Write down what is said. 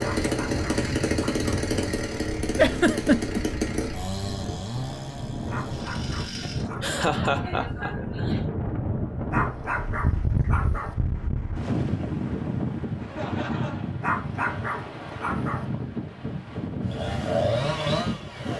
(no speech)